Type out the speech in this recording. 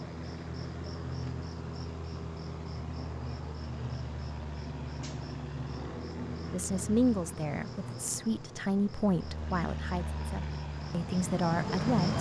Business mingles there with its sweet tiny point while it hides itself. Things that are at once